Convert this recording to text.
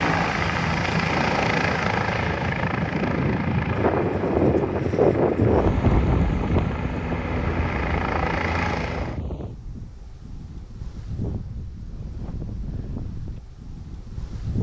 (no speech)